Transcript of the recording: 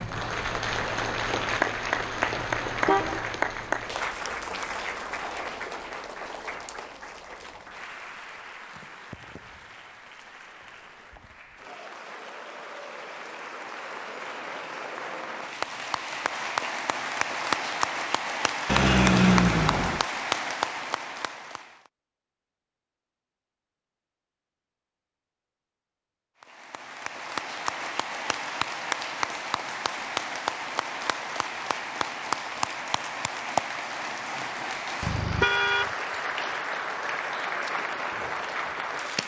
(no speech)